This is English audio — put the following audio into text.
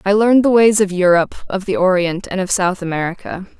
I learned the ways of Europe, of the Orient, and of South America.